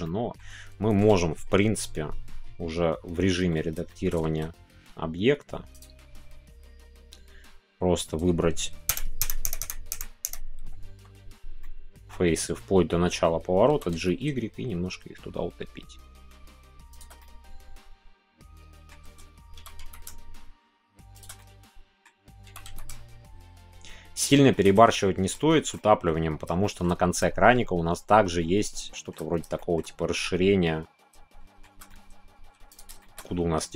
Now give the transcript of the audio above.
но мы можем, в принципе, уже в режиме редактирования объекта просто выбрать фейсы вплоть до начала поворота GY и немножко их туда утопить. Сильно перебарщивать не стоит с утапливанием, потому что на конце краника у нас также есть что-то вроде такого типа расширения. Откуда у нас